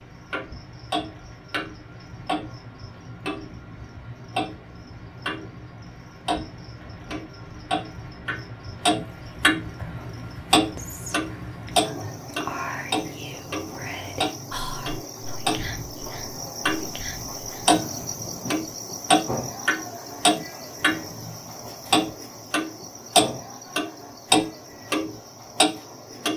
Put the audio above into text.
(no speech)